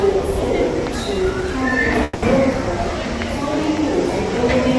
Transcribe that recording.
(no speech)